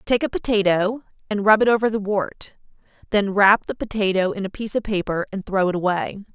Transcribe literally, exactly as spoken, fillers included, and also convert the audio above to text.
Take a potato and rub it over the wart. Then wrap the potato in a piece of paper and throw it away.